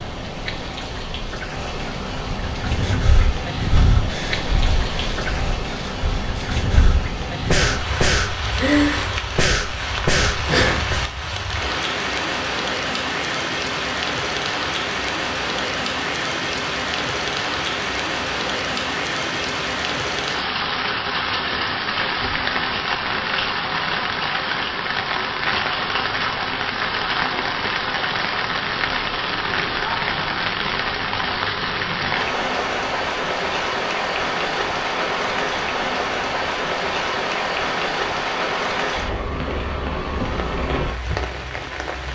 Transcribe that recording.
(no speech)